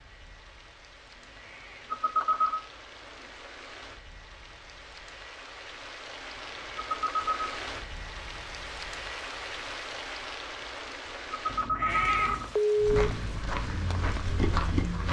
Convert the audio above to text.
(no speech)